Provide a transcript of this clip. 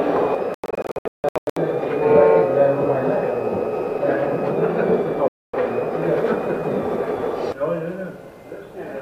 (no speech)